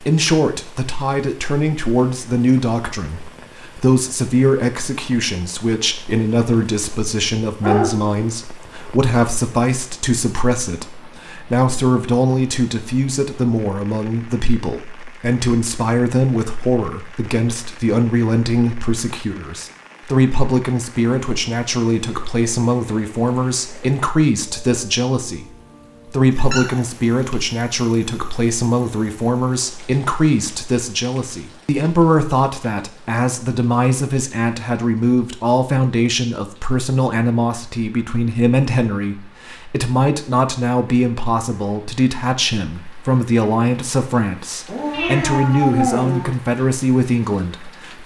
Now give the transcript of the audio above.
In short, the tide turning towards the new doctrine, those severe executions which, in another disposition of men's minds, would have sufficed to suppress it, now served only to diffuse it the more among the people, and to inspire them with horror against the unrelenting persecutors. The republican spirit which naturally took place among the reformers increased this jealousy. The republican spirit which naturally took place among the reformers increased this jealousy. The emperor thought that, as the demise of his aunt had removed all foundation of personal animosity between him and Henry, it might not now be impossible to detach him from the alliance of France, and to renew his own confederacy with England,